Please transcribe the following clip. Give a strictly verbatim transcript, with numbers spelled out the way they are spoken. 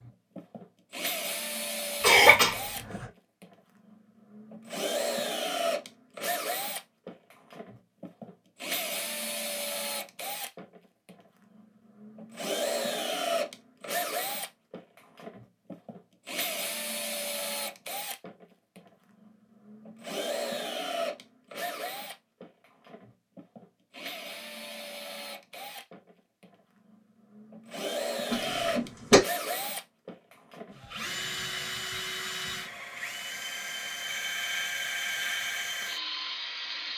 (no speech)